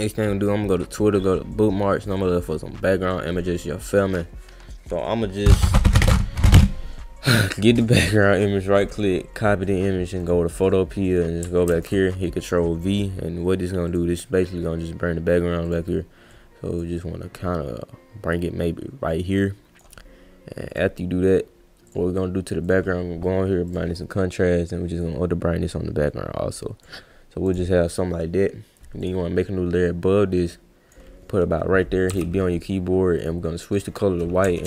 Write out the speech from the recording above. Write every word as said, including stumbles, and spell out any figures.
Next thing I'm gonna do, I'm gonna go to Twitter, go to bookmarks, and I'm gonna look for some background images. You feel me? So I'm gonna just get the background image, right click, copy the image, and go to Photopea, and just go back here, hit Control V, and what this gonna do, this is basically gonna just bring the background back here. So we just want to kind of bring it maybe right here, and after you do that, what we're gonna do to the background, we're going here, bring some contrast, and we're just gonna auto brightness on the background also. So we'll just have something like that. And then you want to make a new layer above this, put about right there, hit B on your keyboard, and we're gonna switch the color to white.